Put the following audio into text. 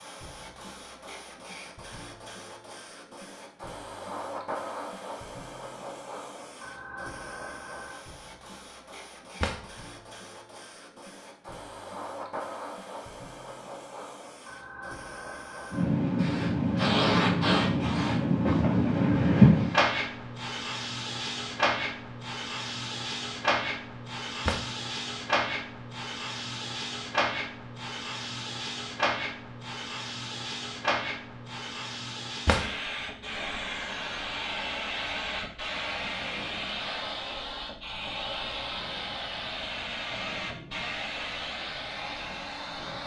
(no speech)